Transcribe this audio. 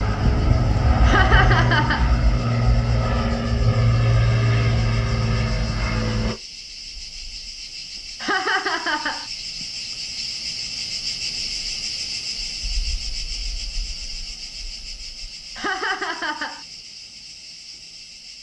(no speech)